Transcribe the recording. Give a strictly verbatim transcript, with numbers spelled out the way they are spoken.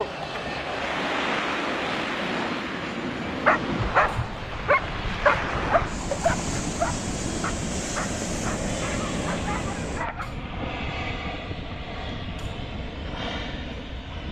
(no speech)